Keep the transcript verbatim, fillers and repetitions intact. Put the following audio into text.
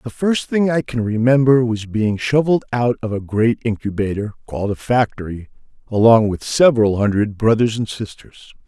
The first thing I can remember was being shoveled out of a great incubator called a factory, along with several hundred brothers and sisters.